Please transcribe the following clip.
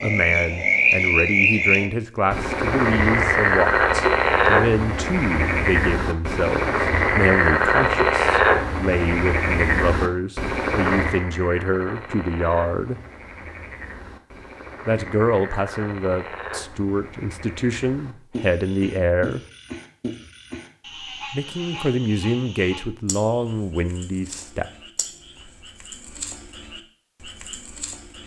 a man, and ready he drained his glass to the lees and walked. Then, too, they gave themselves, manly conscious, lay with the lovers, the youth enjoyed her to the yard. That girl passing the Stuart Institution, head in the air, making for the museum gate with long, windy step.